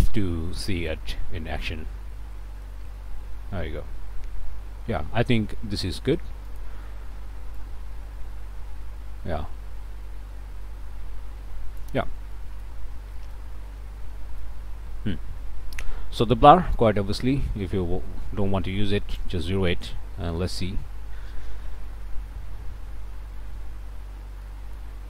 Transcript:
to see it in action. There you go. Yeah, I think this is good. Yeah. So the blur, quite obviously, if you don't want to use it, just zero it, and let's see.